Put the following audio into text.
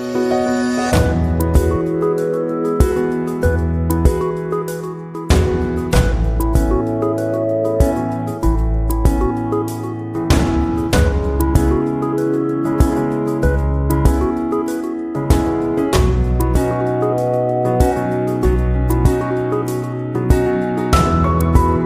(no speech)